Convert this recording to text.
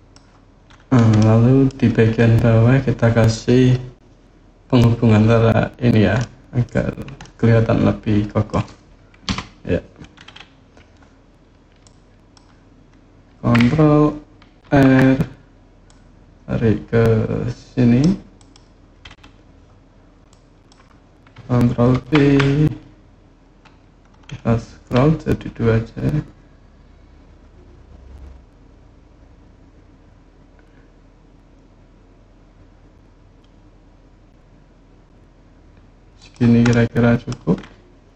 Lalu di bagian bawah kita kasih penghubung antara ini ya, agar kelihatan lebih kokoh ya. Ctrl R, tarik ke sini, Ctrl V, kita scroll jadi 2 aja. Segini kira-kira cukup.